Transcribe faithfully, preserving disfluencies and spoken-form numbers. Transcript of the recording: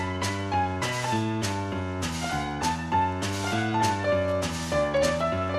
(no speech)